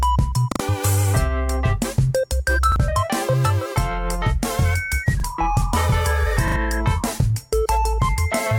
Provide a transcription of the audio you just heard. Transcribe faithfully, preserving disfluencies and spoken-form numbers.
(no speech)